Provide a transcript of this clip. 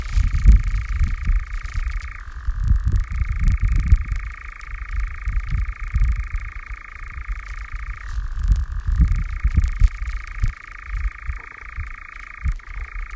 (no speech)